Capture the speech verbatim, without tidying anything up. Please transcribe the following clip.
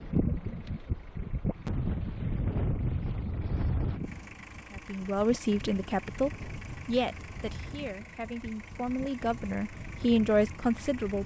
Not being well received in the capital, yet that here, having been formerly governor, he enjoys considerable